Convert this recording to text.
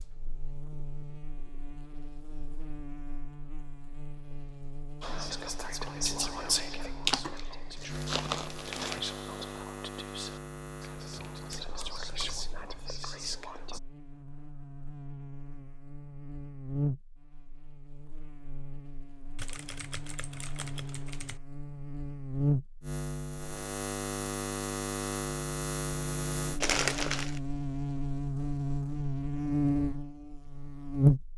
(no speech)